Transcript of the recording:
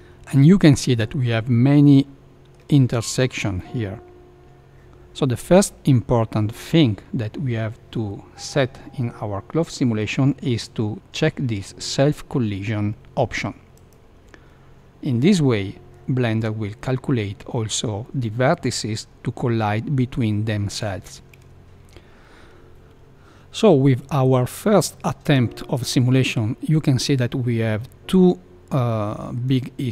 And you can see that we have many intersections here. So the first important thing that we have to set in our cloth simulation is to check this self-collision option. In this way, Blender will calculate also the vertices to collide between themselves. So with our first attempt of simulation, you can see that we have two big